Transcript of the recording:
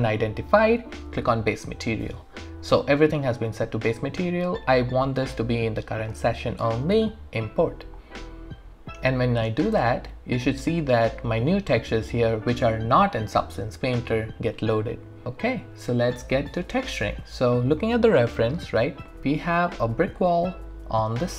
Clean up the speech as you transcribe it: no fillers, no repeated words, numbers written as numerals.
Identified, click on base material. So everything has been set to base material. I want this to be in the current session only. Import. And when I do that, you should see that my new textures here, which are not in Substance Painter, get loaded. Okay, so let's get to texturing. So looking at the reference, right, we have a brick wall on this